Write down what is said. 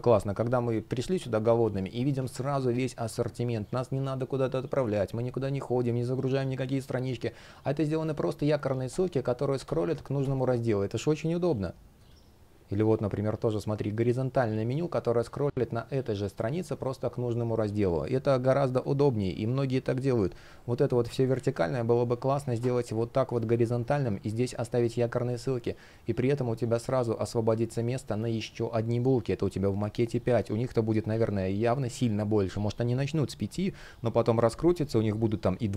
Классно, когда мы пришли сюда голодными и видим сразу весь ассортимент, нас не надо куда-то отправлять, мы никуда не ходим, не загружаем никакие странички, а это сделаны просто якорные ссылки, которые скроллят к нужному разделу. Это же очень удобно. Или вот, например, тоже смотри, горизонтальное меню, которое скроллит на этой же странице просто к нужному разделу. Это гораздо удобнее, и многие так делают. Вот это вот все вертикальное было бы классно сделать вот так вот горизонтальным, и здесь оставить якорные ссылки. И при этом у тебя сразу освободится место на еще одни булки. Это у тебя в макете 5. У них-то будет, наверное, явно сильно больше. Может, они начнут с 5, но потом раскрутятся, у них будут там и